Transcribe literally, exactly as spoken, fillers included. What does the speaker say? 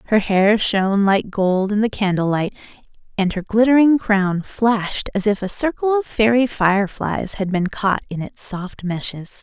Her hair shone like gold in the candlelight, and her glittering crown flashed as if a circle of fairy fireflies had been caught in its soft meshes.